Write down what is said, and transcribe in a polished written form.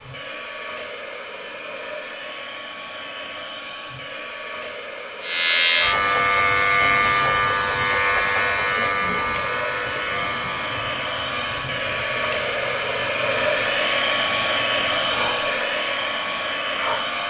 (no speech)